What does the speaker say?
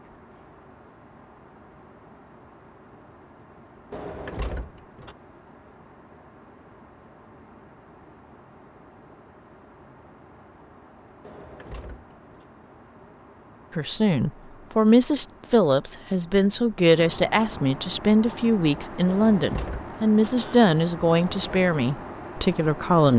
Soon, for Mrs. Phillips has been so good as to ask me to spend a few weeks in London, and Mrs. Dunn is going to spare me. Particular colony